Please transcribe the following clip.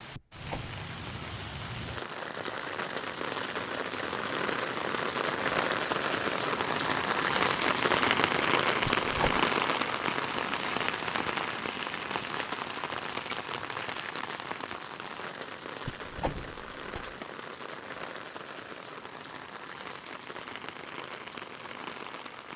(no speech)